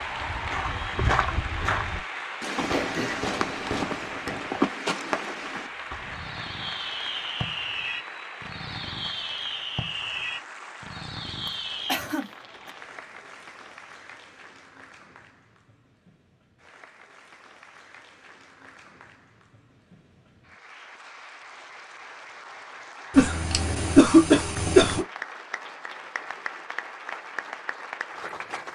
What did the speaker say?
(no speech)